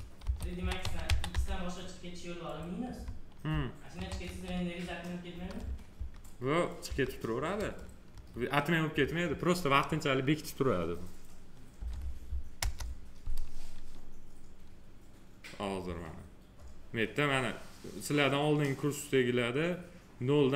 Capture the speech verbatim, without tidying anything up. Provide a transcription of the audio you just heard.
Czyli demək istəyirəm, ikisindən başa çıxıb keçiyor var minus. Aslında heç keçsiz rəndəri zətməyib getməyimi? Bu, çıxıb ketib tururadi. Atmayıb ketməydi, prosta vaqtinchalik bekitib turadi. Hozir mana. Bu yerda mana sizlardan oldingi kurs dagilarda nol